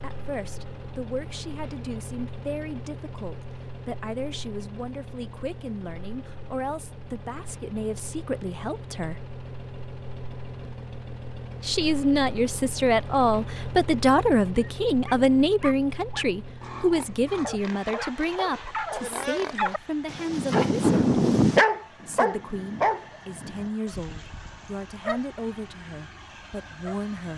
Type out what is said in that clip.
At first, the work she had to do seemed very difficult, but either she was wonderfully quick in learning, or else the basket may have secretly helped her. She is not your sister at all, but the daughter of the king of a neighboring country, who was given to your mother to bring up, to save her from the hands of a wizard," said the queen. "Is 10 years old. You are to hand it over to her, but warn her